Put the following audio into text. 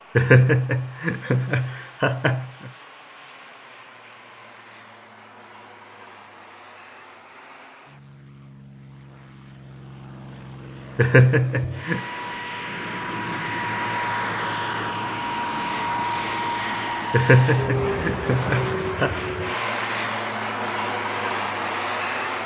(no speech)